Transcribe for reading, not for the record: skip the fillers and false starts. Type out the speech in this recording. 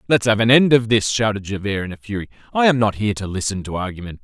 "Let's have an end of this," shouted Javert in a fury. "I am not here to listen to argument.